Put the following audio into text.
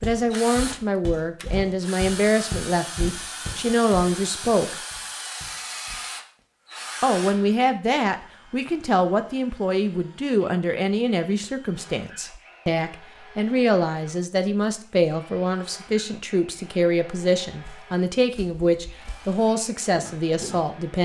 But as I warmed to my work, and as my embarrassment left me, she no longer spoke. Oh, when we have that, we can tell what the employee would do under any and every circumstance. And realizes that he must fail for want of sufficient troops to carry a position, on the taking of which the whole success of the assault depends.